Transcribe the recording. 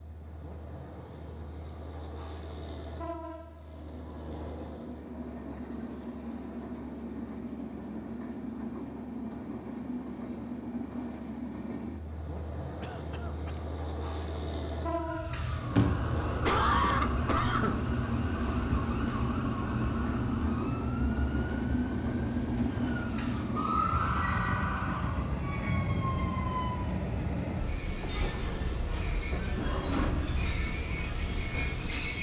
(no speech)